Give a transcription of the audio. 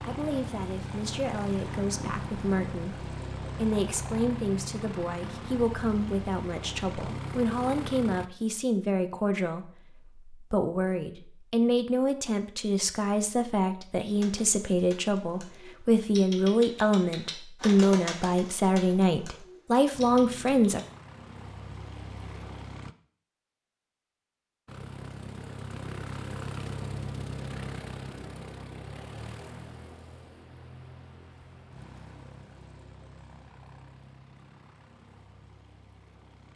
I believe that if Mr. Elliot goes back with Martin, and they explain things to the boy, he will come without much trouble. When Holland came up, he seemed very cordial, but worried, and made no attempt to disguise the fact that he anticipated trouble with the unruly element in Mona by Saturday night. Lifelong friends are